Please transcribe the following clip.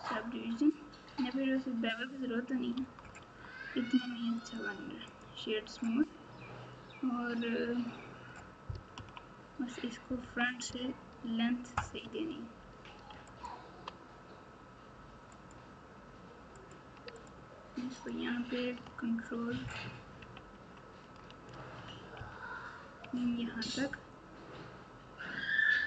Sub division या फिर उसे बेवल की ज़रूरत तो नहीं है, इतने में ही अच्छा बन रहा है शेड स्मूथ। और बस इसको फ्रंट से लेंथ सही देनी है। इसको यहाँ पे कंट्रोल यहाँ तक